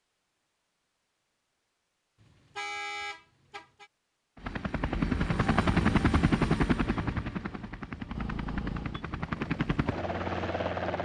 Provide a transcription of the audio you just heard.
(no speech)